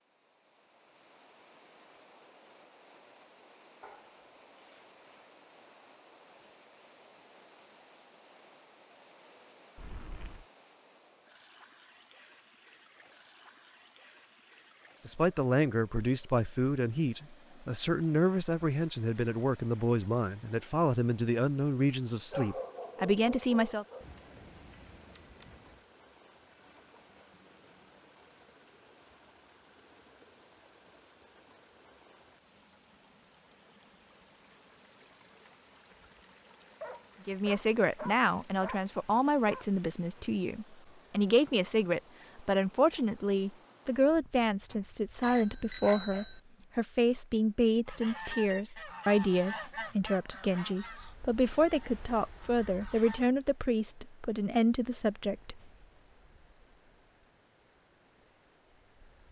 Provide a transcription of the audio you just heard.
Despite the languor produced by food and heat, a certain nervous apprehension had been at work in the boy's mind, and it followed him into the unknown regions of sleep. I began to see myself. Give me a cigarette now, and I'll transfer all my rights in the business to you. And he gave me a cigarette, but unfortunately... The girl advanced and stood silent before her, her face being bathed in tears. "Ideas," interrupted Genji. But before they could talk further, the return of the priest put an end to the subject.